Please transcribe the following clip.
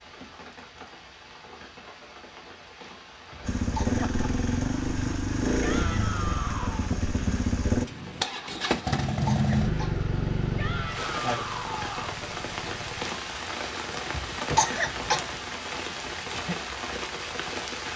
(no speech)